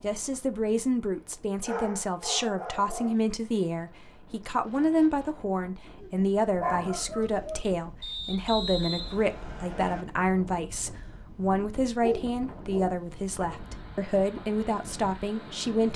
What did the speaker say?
Just as the brazen brutes fancied themselves sure of tossing him into the air, he caught one of them by the horn and the other by his screwed-up tail, and held them in a grip like that of an iron vice, one with his right hand, the other with his left. Her hood, and without stopping, she went